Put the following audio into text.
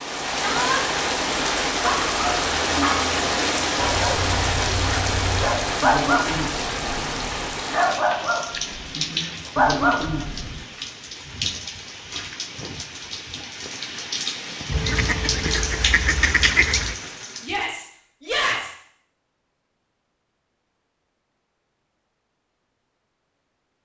Yes! Yes!